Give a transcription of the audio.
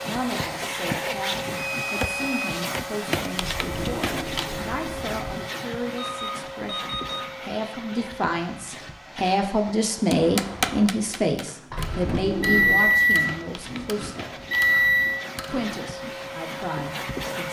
None of us said Kathy had seen him post things before, but I saw a curious expression, half of defiance, half of dismay in his face that made me watch him most closely. "Quintus," I cried.